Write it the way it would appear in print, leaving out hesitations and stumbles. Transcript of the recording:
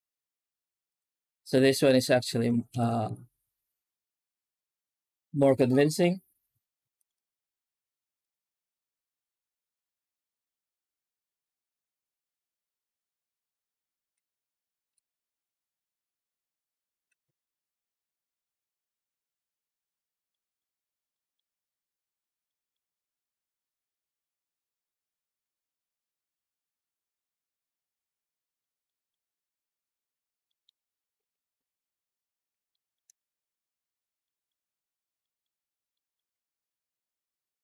So this one is actually more convincing.